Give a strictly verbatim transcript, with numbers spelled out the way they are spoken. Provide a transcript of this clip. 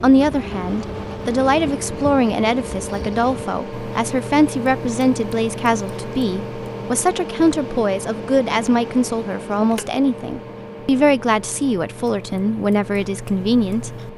On the other hand, the delight of exploring an edifice like Udolpho, as her fancy represented Blaise Castle to be, was such a counterpoise of good as might console her for almost anything. Be very glad to see you at Fullerton, whenever it is convenient.